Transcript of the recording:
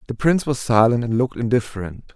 The prince was silent and looked indifferent.